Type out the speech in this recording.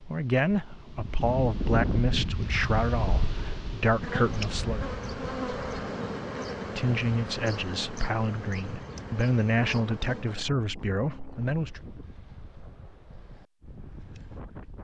Or again, a pall of black mist would shroud it all, a dark curtain of sludge, tinging its edges pallid green. Been in the National Detective Service Bureau, and then was